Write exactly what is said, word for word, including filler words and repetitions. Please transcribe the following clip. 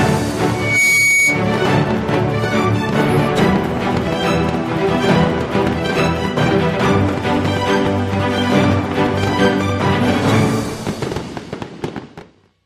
(no speech)